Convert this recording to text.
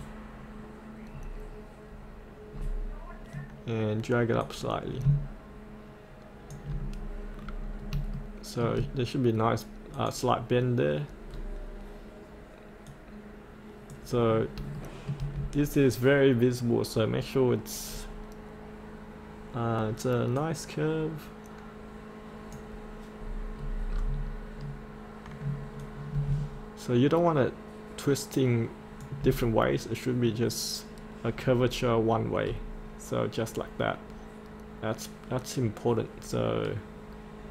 and drag it up slightly. So there should be a nice slight bend there. So this is very visible, so make sure it's a nice curve. So you don't want it twisting different ways, it should be just a curvature one way. So just like that. That's important. So